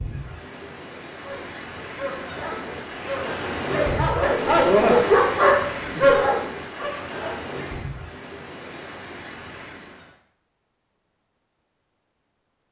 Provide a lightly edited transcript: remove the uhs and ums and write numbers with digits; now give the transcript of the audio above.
(no speech)